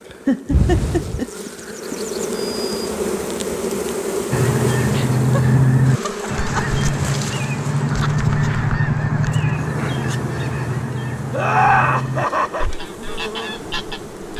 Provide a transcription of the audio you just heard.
(no speech)